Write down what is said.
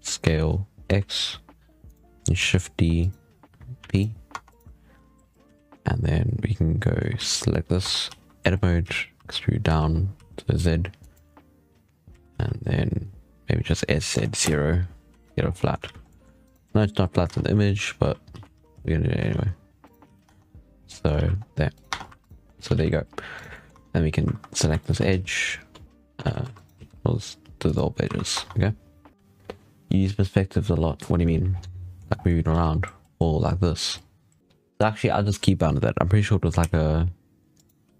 scale X and Shift D, P, and then we can go select this, edit mode, extrude down to Z, and then maybe just SZ0, get it flat. No, it's not flat in the image, but we're gonna do it anyway. So there. So there you go. Then we can select this edge. Let's do the old edges. Okay. You use perspectives a lot. What do you mean? Like moving around, or like this? Actually, I'll just keep out of that. I'm pretty sure it was like a